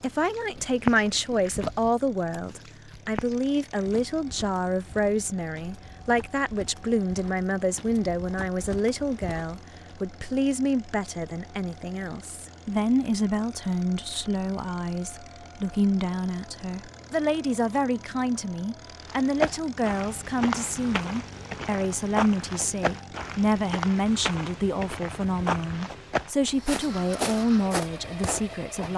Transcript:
If I might take my choice of all the world, I believe a little jar of rosemary, like that which bloomed in my mother's window when I was a little girl, would please me better than anything else. Then Isabel turned slow eyes, looking down at her. The ladies are very kind to me, and the little girls come to see me. Very solemnity's sake, never have mentioned the awful phenomenon. So she put away all knowledge of the secrets of life.